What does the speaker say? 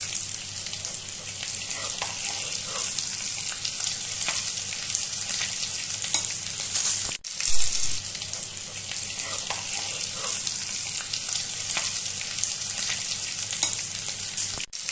(no speech)